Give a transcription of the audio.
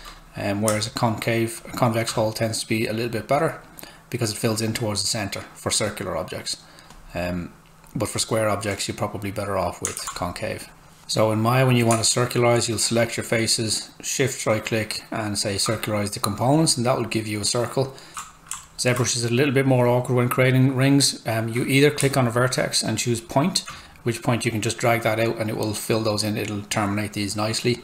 whereas a convex hull tends to be a little bit better because it fills in towards the center for circular objects. But for square objects, you're probably better off with concave. So in Maya, when you want to circularize, you'll select your faces, shift right click and say circularize the components, and that will give you a circle. ZBrush is a little bit more awkward when creating rings. You either click on a vertex and choose point, which point you can just drag that out and it will fill those in. It'll terminate these nicely.